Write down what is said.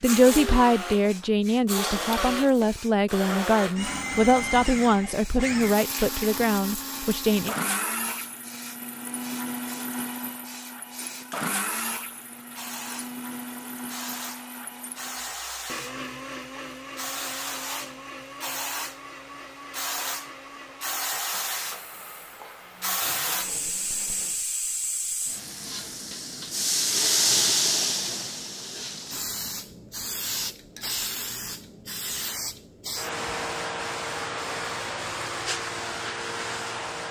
Then Josie Pye dared Jane Andrews to hop on her left leg around the garden, without stopping once or putting her right foot to the ground, which Jane...